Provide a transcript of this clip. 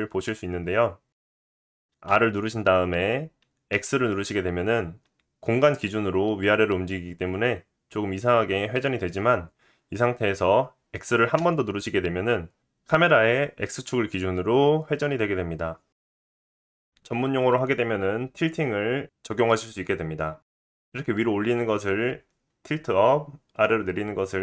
보실 수 있는데요. R을 누르신 다음에 X를 누르시게 되면은 공간 기준으로 위아래로 움직이기 때문에 조금 이상하게 회전이 되지만, 이 상태에서 X를 한 번 더 누르시게 되면은 카메라의 X축을 기준으로 회전이 되게 됩니다. 전문 용어로 하게 되면은 틸팅을 적용하실 수 있게 됩니다. 이렇게 위로 올리는 것을 틸트 업, 아래로 내리는 것을